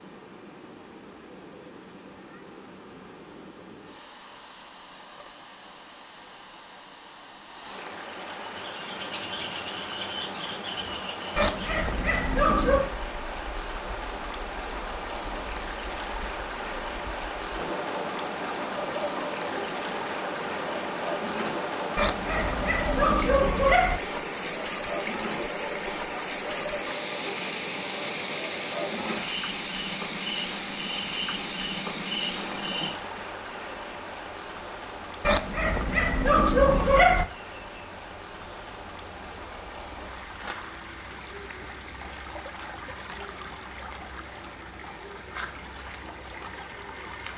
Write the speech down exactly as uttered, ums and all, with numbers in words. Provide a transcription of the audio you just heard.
(no speech)